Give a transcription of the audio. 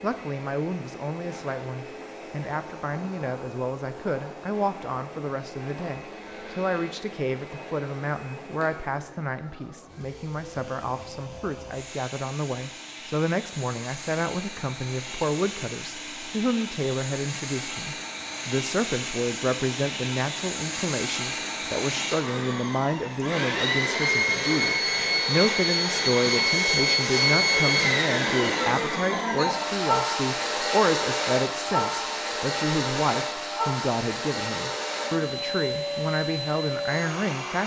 Luckily my wound was only a slight one, and after binding it up as well as I could, I walked on for the rest of the day, till I reached a cave at the foot of a mountain, where I passed the night in peace, making my supper off some fruits I had gathered on the way. So the next morning I set out with a company of poor woodcutters, to whom the tailor had introduced me. The serpent's words represent the natural inclinations that were struggling in the mind of the woman against her sense of duty. Note that in the story the temptation did not come to man through his appetite or his curiosity or his aesthetic sense, but through his wife whom God had given him. Fruit of a tree, when I beheld an iron ring